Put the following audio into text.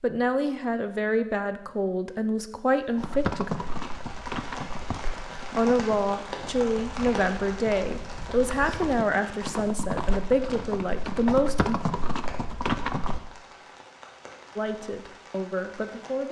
But Nellie had a very bad cold and was quite unfit to go. On a raw, chilly November day, it was half an hour after sunset and the Big Dipper light, the most lighted over, but before